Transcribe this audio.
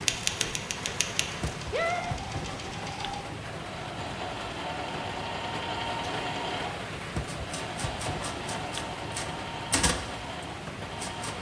(no speech)